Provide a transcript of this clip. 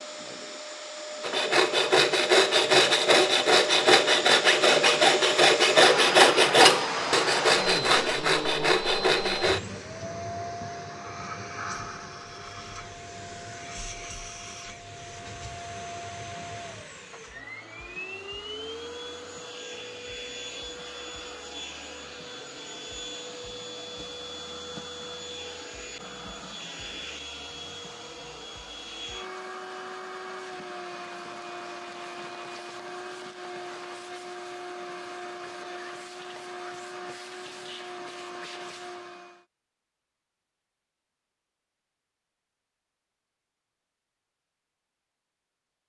(no speech)